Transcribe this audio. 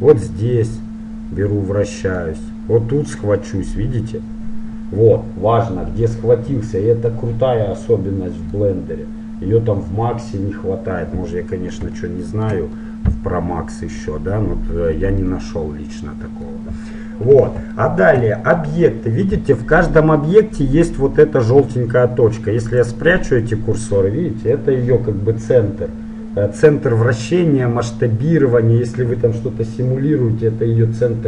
Вот здесь беру, вращаюсь. Вот тут схвачусь, видите? Вот, важно, где схватился. И это крутая особенность в блендере. Ее там в Максе не хватает. Может, я, конечно, что не знаю про Макс еще, да, но я не нашел лично такого. Вот. А далее объекты. Видите, в каждом объекте есть вот эта желтенькая точка. Если я спрячу эти курсоры, видите, это ее как бы центр. Центр вращения, масштабирования. Если вы там что-то симулируете, это ее центр